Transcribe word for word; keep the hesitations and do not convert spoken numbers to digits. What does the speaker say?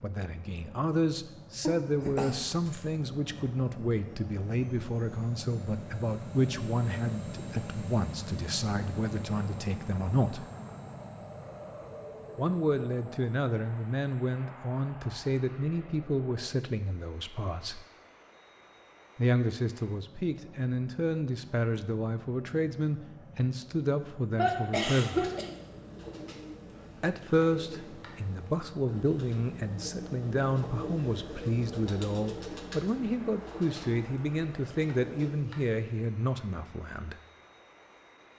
But then again, others said there were some things which could not wait to be laid before a council, but about which one had at once to decide whether to undertake them or not. One word led to another, and the man went on to say that many people were settling in those parts. The younger sister was piqued, and in turn disparaged the wife of a tradesman, and stood up for them for the present. At first, in the bustle of building and settling down, Pahom was pleased with it all, but when he got used to it he began to think that even here he had not enough land.